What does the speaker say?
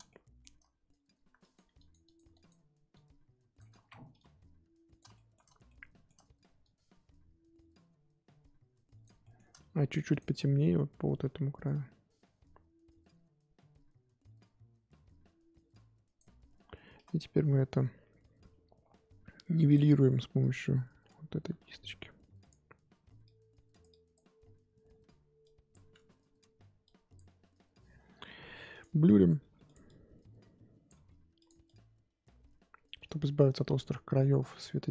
А чуть-чуть потемнее вот по вот этому краю. И теперь мы это нивелируем с помощью вот этой кисточки. Блюрим, чтобы избавиться от острых краев света.